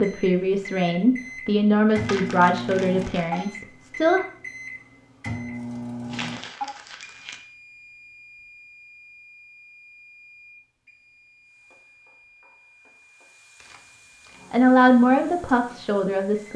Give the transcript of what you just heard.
the previous reign, the enormously broad-shouldered appearance still and allowed more of the puffed shoulder of the sleeve